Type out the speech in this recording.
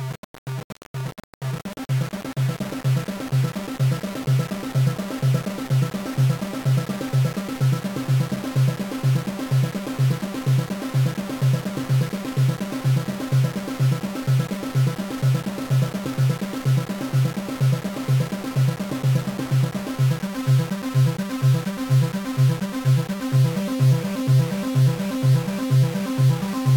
(no speech)